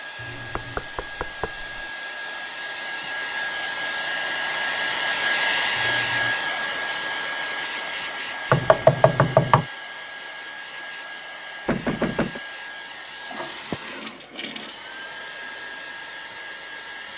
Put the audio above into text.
(no speech)